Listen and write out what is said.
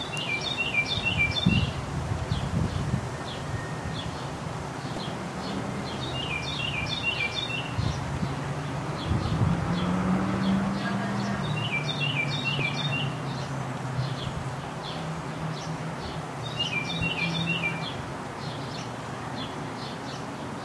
(no speech)